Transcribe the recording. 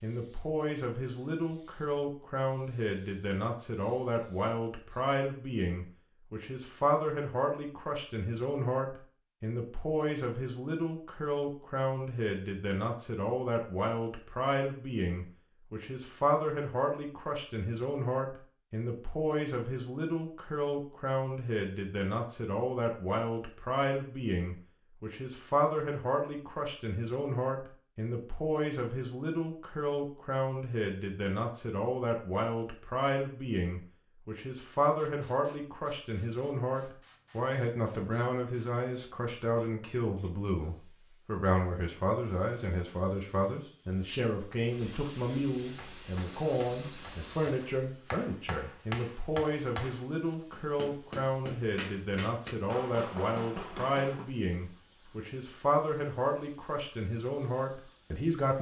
In the poise of his little curl–crowned head did there not sit all that wild pride of being which his father had hardly crushed in his own heart? In the poise of his little curl–crowned head did there not sit all that wild pride of being which his father had hardly crushed in his own heart? In the poise of his little curl–crowned head did there not sit all that wild pride of being which his father had hardly crushed in his own heart? In the poise of his little curl–crowned head did there not sit all that wild pride of being which his father had hardly crushed in his own heart? Why had not the brown of his eyes crushed out and killed the blue? For brown were his father's eyes and his father's father's. And the sheriff came and took my mule and my corn and furniture. In the poise of his little curl-crowned head did there not sit all that wild pride of being which his father had hardly crushed in his own heart? And he's got